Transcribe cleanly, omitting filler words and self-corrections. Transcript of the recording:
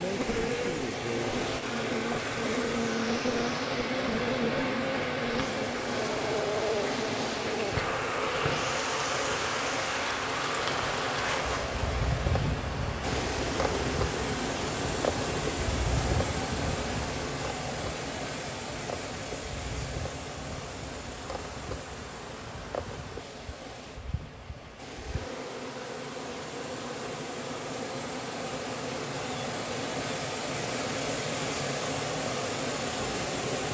(no speech)